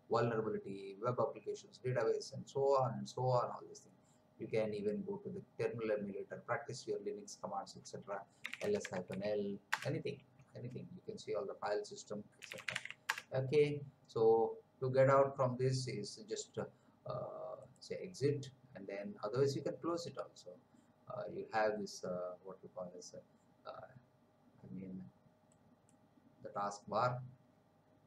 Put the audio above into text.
vulnerability, web applications, database, and so on, all these things. You can even go to the terminal emulator, practice your Linux commands, etc. ls-l, anything. You can see all the file system, etc. Okay, so to get out from this is just say exit, and then otherwise you can close it also. You have this what we call as the taskbar.